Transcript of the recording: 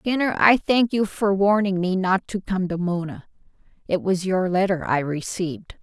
Skinner, I thank you for warning me not to come to Mona. It was your letter I received.